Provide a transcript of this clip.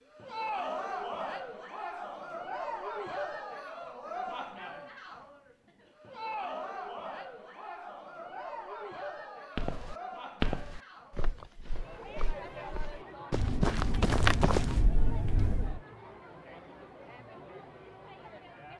(no speech)